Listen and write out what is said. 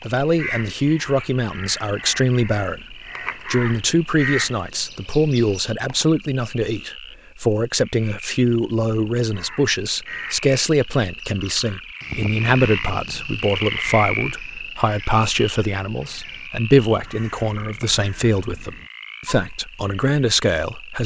The valley and the huge Rocky Mountains are extremely barren. During the 2 previous nights, the poor mules had absolutely nothing to eat, for, excepting a few low resinous bushes, scarcely a plant can be seen. In the inhabited parts, we bought a little firewood, hired pasture for the animals, and bivouacked in the corner of the same field with them. In fact, on a grander scale, has